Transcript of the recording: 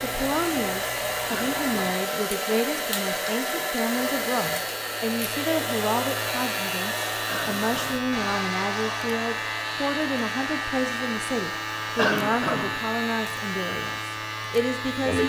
The Colonials, having been married, were the greatest and most ancient families of Rome, and you see their heraldic cognizance, a mushroom along an ivory field, quartered in 100 places in the city, for the arms of the colonized Imbrians. It is because